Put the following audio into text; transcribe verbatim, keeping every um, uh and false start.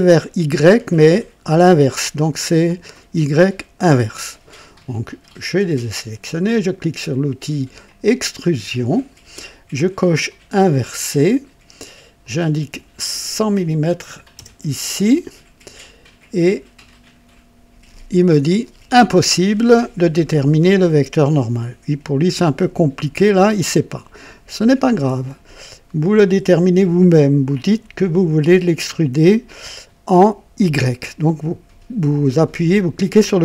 vers Y, mais à l'inverse. Donc c'est Y inverse. Donc je les ai sélectionnés, je clique sur l'outil extrusion, je coche inverser, j'indique cent millimètres ici, et il me dit impossible de déterminer le vecteur normal. Et pour lui c'est un peu compliqué là, il ne sait pas. Ce n'est pas grave. Vous le déterminez vous-même. Vous dites que vous voulez l'extruder en Y. Donc vous, vous appuyez, vous cliquez sur le